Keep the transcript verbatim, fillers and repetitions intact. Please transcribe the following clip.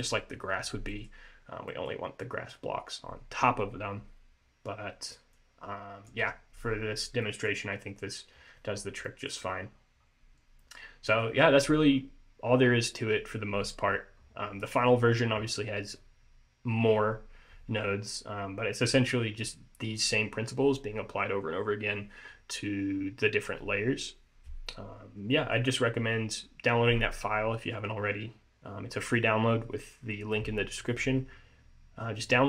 just like the grass would be. Uh, we only want the grass blocks on top of them. But um, yeah, for this demonstration, I think this does the trick just fine. So yeah, that's really all there is to it for the most part. Um, the final version obviously has more nodes, um, but it's essentially just these same principles being applied over and over again to the different layers. Um, yeah, I just recommend downloading that file if you haven't already. Um, it's a free download with the link in the description. Uh, just download